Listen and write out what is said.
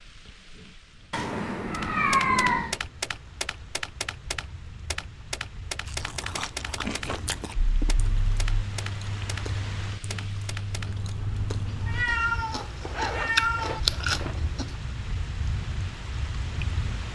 (no speech)